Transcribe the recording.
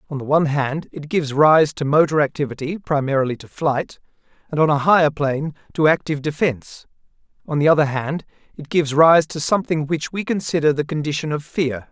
On the one hand, it gives rise to motor activity, primarily to flight, and on a higher plane to active defense. On the other hand, it gives rise to something which we consider the condition of fear.